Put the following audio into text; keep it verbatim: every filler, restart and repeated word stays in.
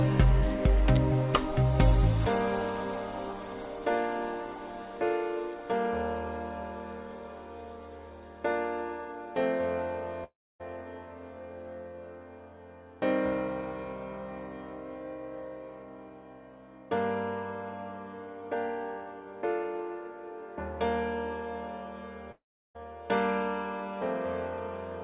(no speech)